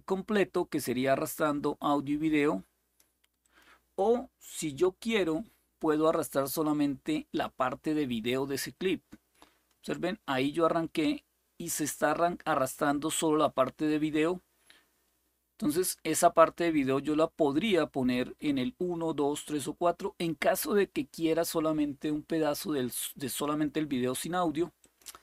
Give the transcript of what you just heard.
completo, que sería arrastrando audio y video. O si yo quiero, puedo arrastrar solamente la parte de video de ese clip. Observen, ahí yo arranqué y se está arrastrando solo la parte de video. Entonces esa parte de video yo la podría poner en el 1, 2, 3 o 4 en caso de que quiera solamente un pedazo de solamente el video sin audio.